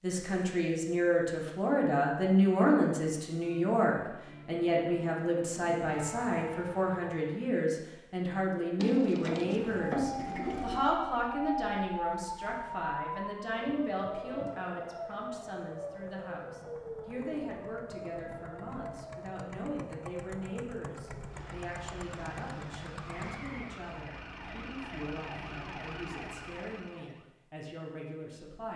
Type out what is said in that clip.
This country is nearer to Florida than New Orleans is to New York, and yet we have lived side by side for 400 years and hardly knew we were neighbors. The hall clock in the dining room struck 5, and the dining bell pealed out its prompt summons through the house. Here they had worked together for months without knowing that they were neighbors. They actually got up and shook hands with each other. I didn't feel like I was at scaring me as your regular supply